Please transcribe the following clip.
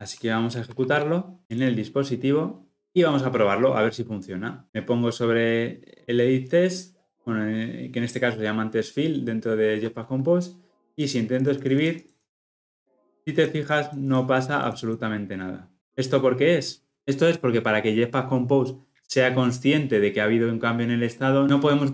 Así que vamos a ejecutarlo en el dispositivo y vamos a probarlo a ver si funciona. Me pongo sobre el edit test, bueno, que en este caso se llaman test field dentro de Jetpack Compose, y si intento escribir, si te fijas, no pasa absolutamente nada. ¿Esto por qué es? Esto es porque para que Jetpack Compose sea consciente de que ha habido un cambio en el estado, no podemos